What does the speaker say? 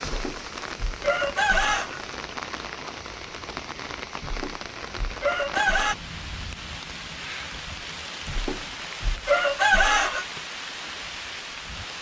(no speech)